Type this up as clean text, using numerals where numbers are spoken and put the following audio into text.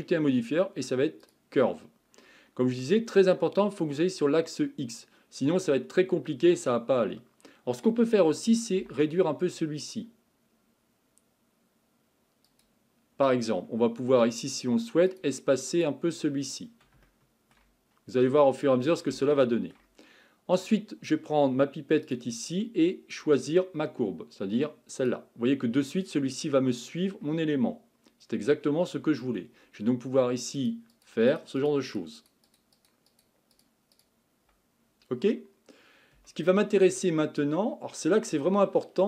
un modifieur et ça va être curve. Comme je disais, très important, il faut que vous soyez sur l'axe X. Sinon, ça va être très compliqué et ça ne va pas aller. Alors, ce qu'on peut faire aussi, c'est réduire un peu celui-ci. Par exemple, on va pouvoir ici, si on le souhaite, espacer un peu celui-ci. Vous allez voir au fur et à mesure ce que cela va donner. Ensuite, je vais prendre ma pipette qui est ici et choisir ma courbe, c'est-à-dire celle-là. Vous voyez que de suite, celui-ci va me suivre mon élément. C'est exactement ce que je voulais. Je vais donc pouvoir ici faire ce genre de choses. OK ? Ce qui va m'intéresser maintenant, alors c'est là que c'est vraiment important,